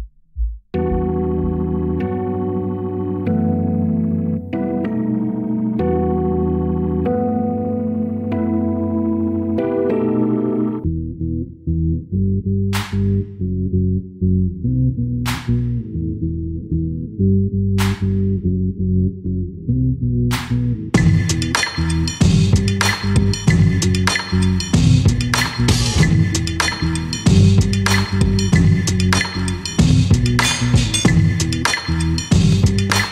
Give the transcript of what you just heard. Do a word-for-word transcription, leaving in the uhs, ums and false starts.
(no speech)